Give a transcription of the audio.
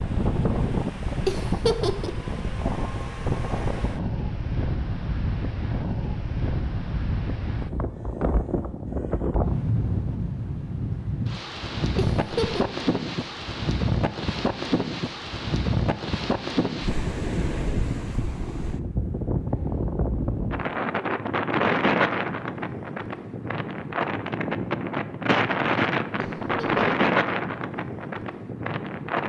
(no speech)